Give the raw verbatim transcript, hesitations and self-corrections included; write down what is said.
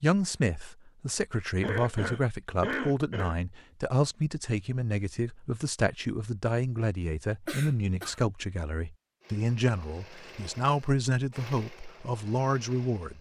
Young Smith, the secretary of our photographic club, called at nine to ask me to take him a negative of the statue of the dying gladiator in the Munich Sculpture Gallery. In general, he has now presented the hope of large reward.